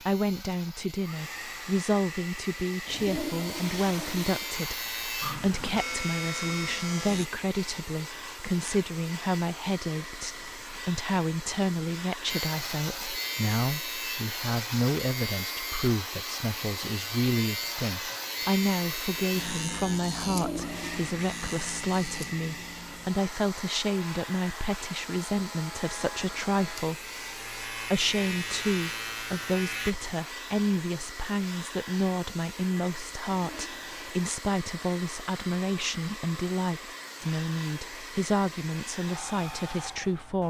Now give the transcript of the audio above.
I went down to dinner, resolving to be cheerful and well conducted, and kept my resolution very creditably, considering how my head ached and how internally wretched I felt. Now we have no evidence to prove that Snuffles is really extinct. I now forgave him from my heart his reckless slight of me, and I felt ashamed at my pettish resentment of such a trifle, ashamed too of those bitter, envious pangs that gnawed my inmost heart, in spite of all this admiration and delight. No need. His arguments and the sight of his true form